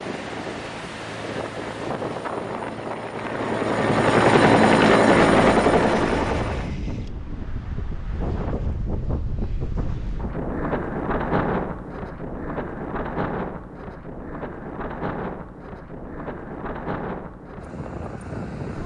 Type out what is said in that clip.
(no speech)